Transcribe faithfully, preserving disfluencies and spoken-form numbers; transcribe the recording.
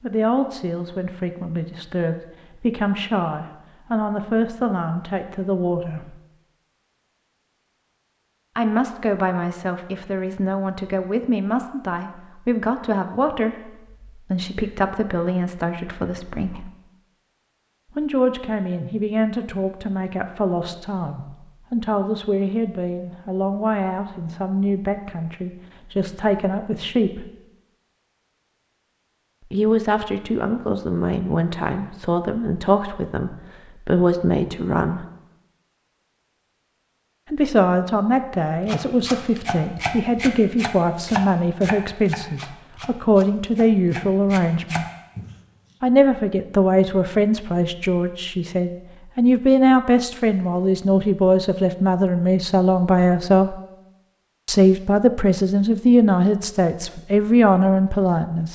But the old seals, when frequently disturbed, become shy, and on the first alarm take to the water. I must go by myself if there is no one to go with me, mustn't I? We've got to have water." And she picked up the billy and started for the spring. When George came in, he began to talk to make up for lost time, and told us where he had been, a long way out in some new back country, just taken up with sheep. He was after two uncles of mine one time, saw them and talked with them, but was made to run. And besides, on that day, as it was the fifteenth, he had to give his wife some money for her expenses, according to their usual arrangement. "I never forget the way to a friend's place, George," she said, "and you've been our best friend while these naughty boys have left Mother and me so long by ourselves. Received by the President of the United States with every honour and politeness.